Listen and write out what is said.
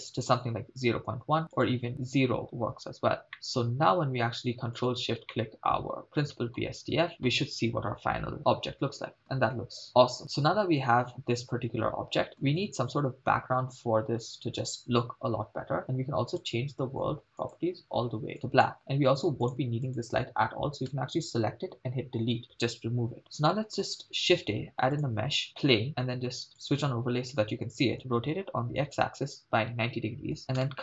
to something like 0.1 or even 0 works as well. So now when we actually Control-Shift-Click our principal BSDF, we should see what our final object looks like. And that looks awesome. So now that we have this particular object, we need some sort of background for this to just look a lot better. And we can also change the world properties all the way to black. And we also won't be needing this light at all. So you can actually select it and hit delete to just remove it. So now let's just Shift-A, add in a mesh, plane, and then just switch on overlay so that you can see it. Rotate it on the x-axis by 90 degrees and then